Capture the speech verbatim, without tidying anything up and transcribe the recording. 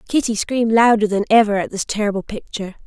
Kitty screamed louder than ever at this terrible picture.